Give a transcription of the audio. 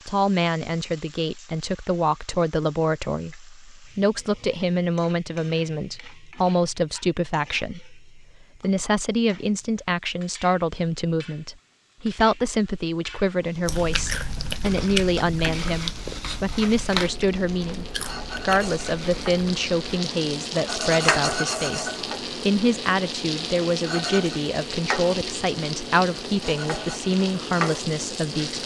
tall man entered the gate and took the walk toward the laboratory. Noakes looked at him in a moment of amazement, almost of stupefaction. The necessity of instant action startled him to movement. He felt the sympathy which quivered in her voice, and it nearly unmanned him, but he misunderstood her meaning, regardless of the thin, choking haze that spread about his face. In his attitude there was a rigidity of controlled excitement out of keeping with the seeming harmlessness of the experiment.